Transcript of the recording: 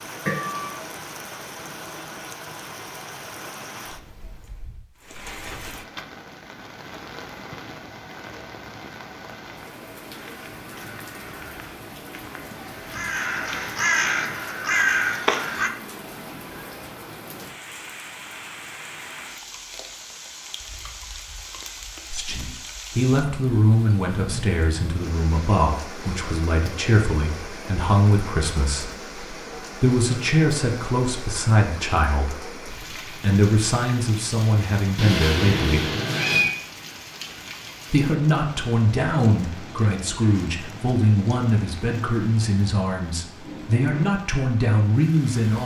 He left the room and went upstairs into the room above, which was lighted cheerfully and hung with Christmas. There was a chair set close beside the child, and there were signs of someone having been there lately. "They are not torn down," cried Scrooge, folding one of his bed curtains in his arms. "They are not torn down, reams and all."